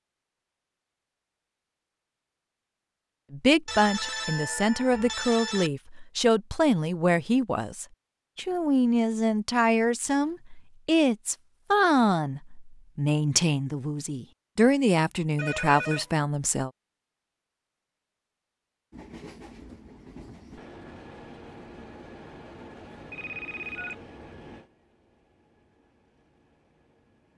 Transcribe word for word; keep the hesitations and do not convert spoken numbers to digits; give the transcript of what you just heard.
The big bunch in the center of the curled leaf showed plainly where he was. "Chewing isn't tiresome. It's fun," maintained the Woozy. During the afternoon, the travelers found themselves